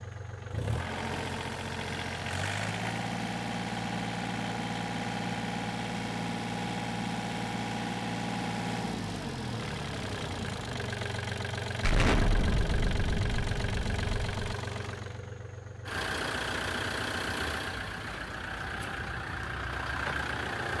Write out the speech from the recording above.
(no speech)